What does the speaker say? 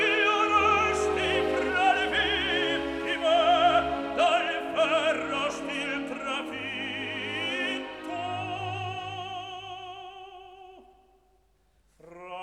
(no speech)